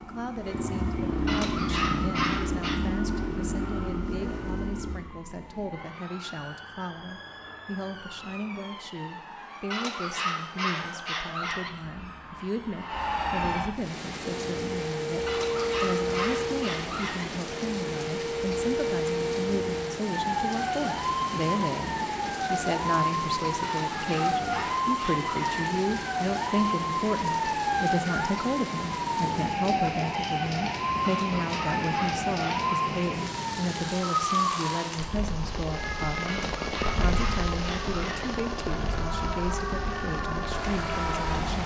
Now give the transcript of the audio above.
Cloud that had seemed about inching in was now fast descending in big, ominous sprinkles that told of a heavy shower to follow. He held up a shining black shoe, barely glistening with newness for Tally to admire. "If you admit that it is a benefit," said Susan, eyeing it, "and as an honest man you cannot help caring about it, and sympathizing with the move and also wishing to work for it." "There, there," she said, nodding persuasively at the cage. "You pretty creature, you. I don't think it important. It does not take hold of me. I can't help it," answered the Wind, making out that what he saw was the bailiff, and that the bailiff seemed to be letting the prisoners go up Cloud Mountain. Phronsie turned and wiped away 2 big tears while she gazed up at the cage in extreme amaze and